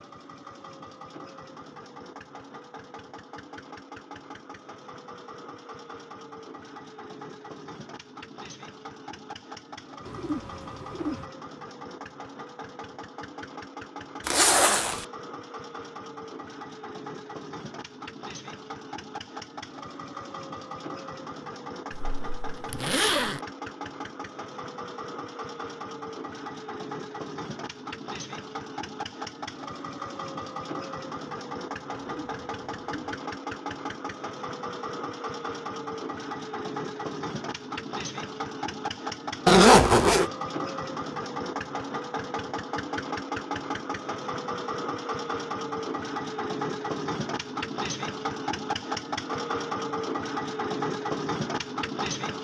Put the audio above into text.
(no speech)